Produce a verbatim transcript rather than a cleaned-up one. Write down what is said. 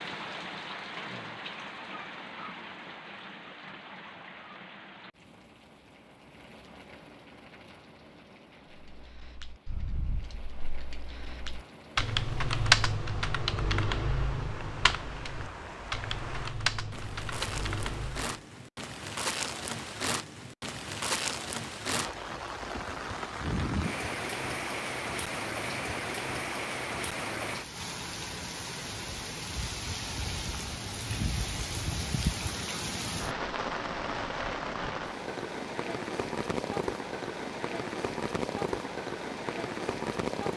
(no speech)